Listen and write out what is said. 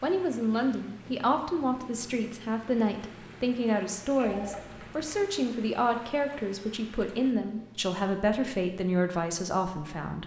When he was in London he often walked the streets half the night, thinking out his stories, or searching for the odd characters which he put in them. "She'll have a better fate than your advice has often found.